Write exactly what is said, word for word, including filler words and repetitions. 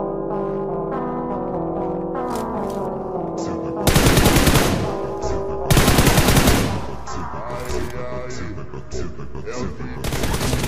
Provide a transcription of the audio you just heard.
(no speech)